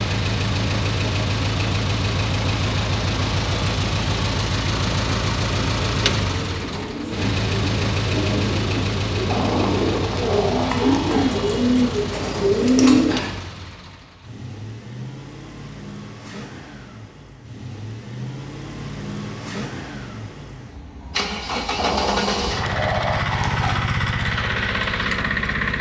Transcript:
(no speech)